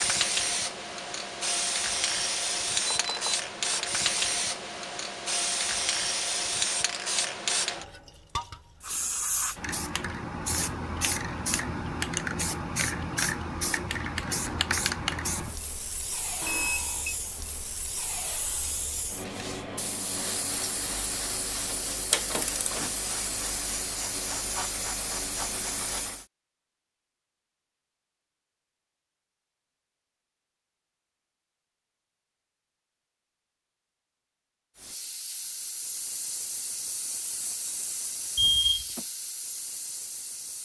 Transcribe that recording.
(no speech)